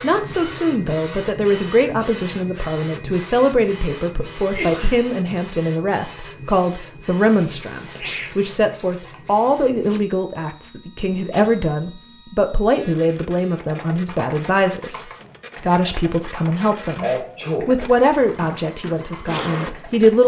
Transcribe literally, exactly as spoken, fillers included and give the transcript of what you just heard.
Not so soon, though, but that there was a great opposition in the Parliament to a celebrated paper put forth by Pym and Hampden and the rest, called the Remonstrance, which set forth all the illegal acts that the king had ever done, but politely laid the blame of them on his bad advisers, Scottish people to come and help them. With whatever object he went to Scotland, he did little